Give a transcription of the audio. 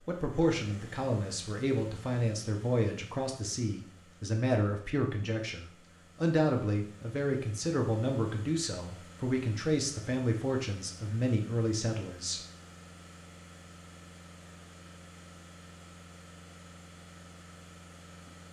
What proportion of the colonists were able to finance their voyage across the sea is a matter of pure conjecture. Undoubtedly, a very considerable number could do so, for we can trace the family fortunes of many early settlers.